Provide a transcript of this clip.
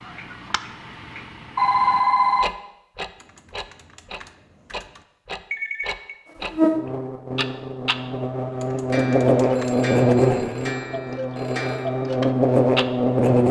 (no speech)